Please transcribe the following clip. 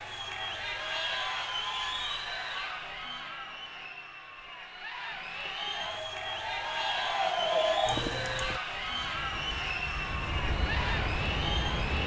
(no speech)